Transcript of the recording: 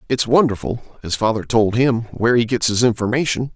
It's wonderful, his father told him, where he gets his information.